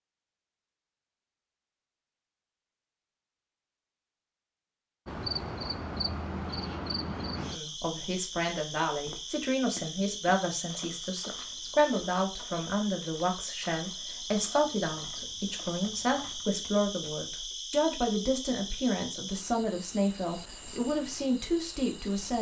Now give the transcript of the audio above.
of his friend and ally, Citrinus and his brother Santistus scrambled out from under the wax shell and started out, each for himself, to explore the world. Judged by the distant appearance of the summit of Snæfell, it would have seemed too steep to ascend